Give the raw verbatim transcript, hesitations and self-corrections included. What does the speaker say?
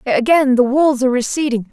Again, the walls are receding.